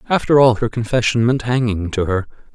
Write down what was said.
After all, her confession meant hanging to her,